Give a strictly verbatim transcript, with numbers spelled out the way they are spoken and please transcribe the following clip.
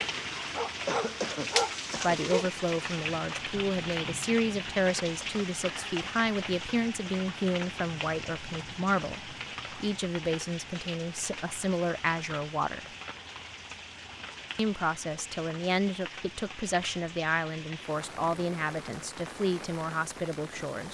By the overflow from the large pool had made a series of terraces two to six feet high with the appearance of being hewn from white or pink marble, each of the basins containing a similar azure water. Same process till in the end it took possession of the island and forced all the inhabitants to flee to more hospitable shores.